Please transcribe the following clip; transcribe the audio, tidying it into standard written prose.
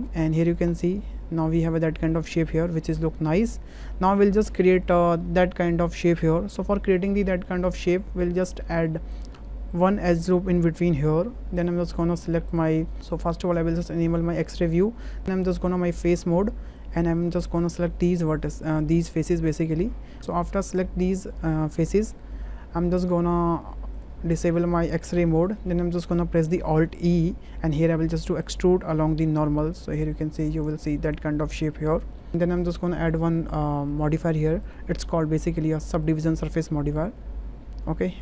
and here you can see now we have that kind of shape here which is look nice. Now we'll just create that kind of shape here. So for creating that kind of shape, we'll just add one edge loop in between here. Then I'm just gonna select my, so first of all I will just enable my X-ray view, and I'm just gonna my face mode, and I'm just gonna select these vertices, these faces basically. So after select these faces, I'm just gonna disable my X-ray mode. Then I'm just gonna press the Alt E, and here I will just do extrude along the normal. So here you can see, you will see that kind of shape here. And then I'm just gonna add one modifier here. It's called basically a subdivision surface modifier. Okay,